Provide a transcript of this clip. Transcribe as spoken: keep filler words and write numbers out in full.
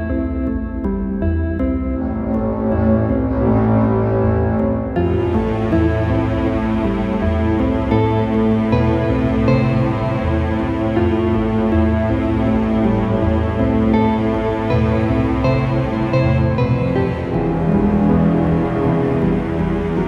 (no speech)